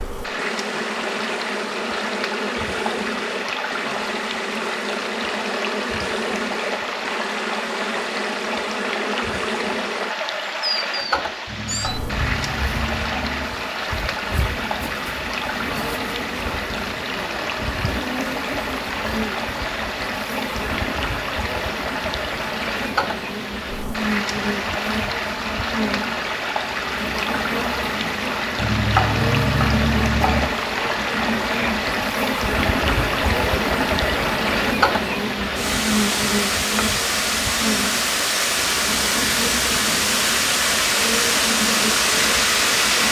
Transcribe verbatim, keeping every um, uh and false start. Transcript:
(no speech)